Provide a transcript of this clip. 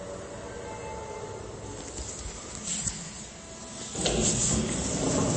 (no speech)